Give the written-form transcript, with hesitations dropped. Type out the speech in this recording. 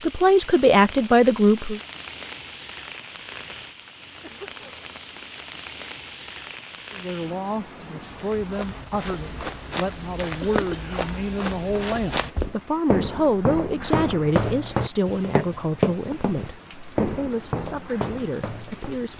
The plays could be acted by the group who... There's a law, the 3 of them uttered it, let not a word be made in the whole land. The farmer's hoe, though exaggerated, is still an agricultural implement. The famous suffrage leader appears